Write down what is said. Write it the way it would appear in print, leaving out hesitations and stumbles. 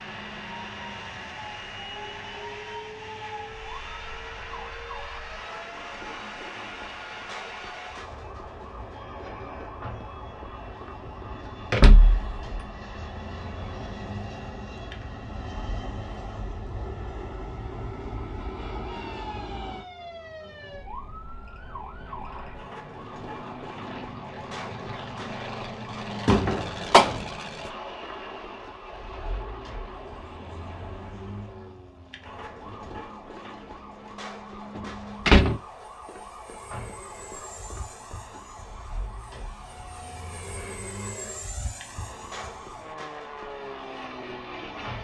(no speech)